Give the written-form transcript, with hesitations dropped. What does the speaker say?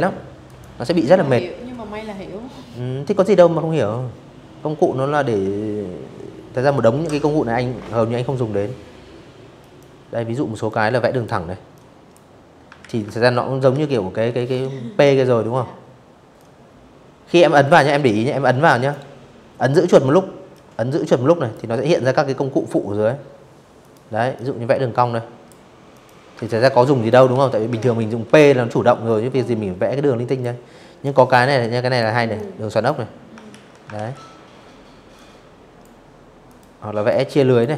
lắm, nó sẽ bị rất là mệt. Nhưng mà may là hiểu. Thì có gì đâu mà không hiểu. Công cụ nó là để, thật ra một đống những cái công cụ này anh hầu như anh không dùng đến. Đây ví dụ một số cái là vẽ đường thẳng này, thì thật ra nó cũng giống như kiểu cái P kia rồi đúng không? Khi em ấn vào nhá, em để ý nhá, em ấn vào nhá, ấn giữ chuột một lúc, này thì nó sẽ hiện ra các cái công cụ phụ rồi đấy. Đấy, ví dụ như vẽ đường cong đây. Thì thật ra có dùng gì đâu đúng không? Tại vì bình thường mình dùng P là nó chủ động rồi, chứ việc gì mình vẽ cái đường linh tinh đây. Nhưng có cái này nha, cái này là hay này, đường xoắn ốc này. Đấy. Hoặc là vẽ chia lưới này.